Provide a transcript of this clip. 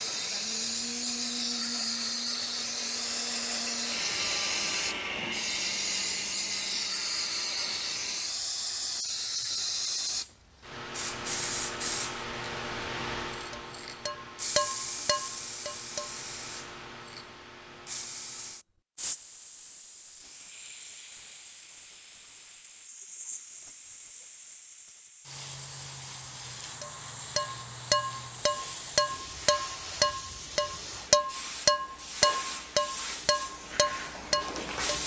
(no speech)